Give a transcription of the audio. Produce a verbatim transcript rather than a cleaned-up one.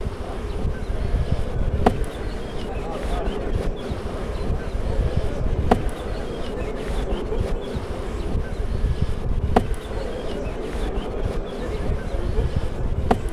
(no speech)